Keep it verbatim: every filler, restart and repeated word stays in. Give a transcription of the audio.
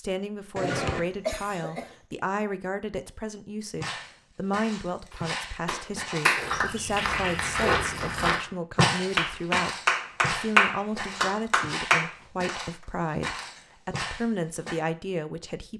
Standing before this braided pile, the eye regarded its present usage, the mind dwelt upon its past history, with a satisfied sense of functional continuity throughout, a feeling almost of gratitude and quite of pride, at the permanence of the idea which had heaped